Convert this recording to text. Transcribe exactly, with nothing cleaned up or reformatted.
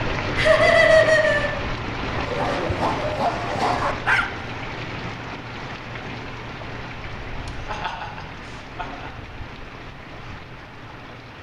(no speech)